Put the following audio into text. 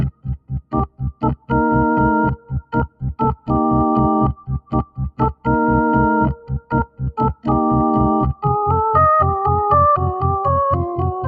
(no speech)